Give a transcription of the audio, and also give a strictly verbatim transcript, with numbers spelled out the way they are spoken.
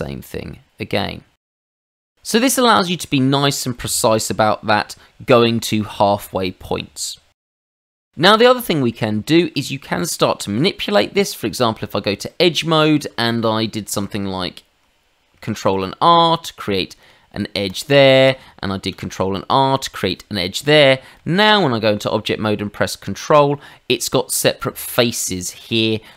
same thing again. So this allows you to be nice and precise about that going to halfway points. Now the other thing we can do is you can start to manipulate this. For example, if I go to edge mode and I did something like Control and R to create an edge there, and I did Control and R to create an edge there. Now when I go into object mode and press Control, it's got separate faces here